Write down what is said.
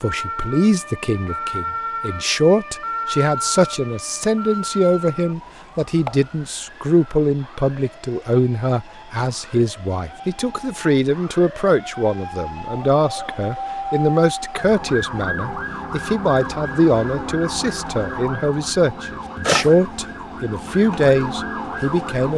for she pleased the King of Kings. In short, she had such an ascendancy over him that he didn't scruple in public to own her as his wife. He took the freedom to approach one of them and ask her, in the most courteous manner, if he might have the honour to assist her in her researches. In short, in a few days he became